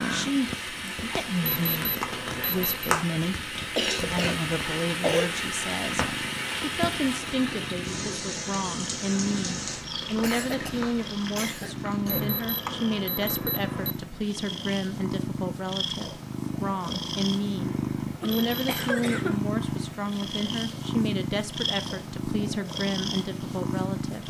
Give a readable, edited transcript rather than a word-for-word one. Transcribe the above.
She hit me, whispered Minnie. I don't ever believe a word she says. She felt instinctively that this was wrong and mean, and whenever the feeling of remorse was strong within her, she made a desperate effort to please her grim and difficult relative. Wrong and mean. And whenever the feeling of remorse was strong within her, she made a desperate effort to please her grim and difficult relative.